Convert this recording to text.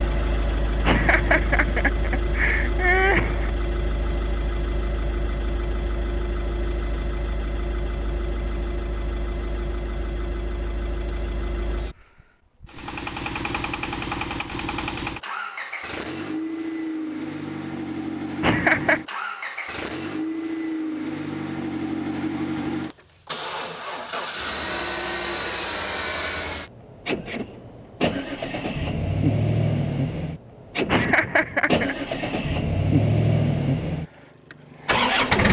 (no speech)